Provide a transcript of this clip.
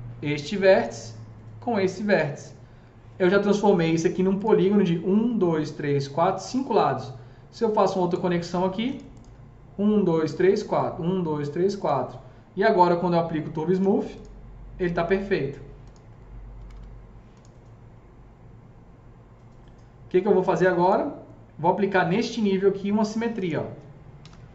este vértice com esse vértice. Eu já transformei isso aqui num polígono de 1, 2, 3, 4, 5 lados. Se eu faço uma outra conexão aqui, 1, 2, 3, 4, 1, 2, 3, 4. E agora, quando eu aplico o Turbo Smooth, ele está perfeito. O que eu vou fazer agora? Vou aplicar neste nível aqui uma simetria. Ó.